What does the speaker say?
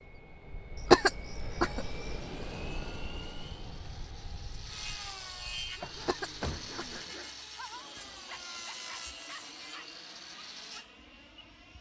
(no speech)